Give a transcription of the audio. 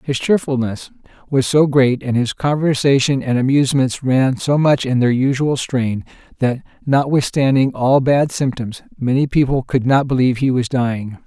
His cheerfulness was so great, and his conversation and amusements ran so much in their usual strain, that, notwithstanding all bad symptoms, many people could not believe he was dying.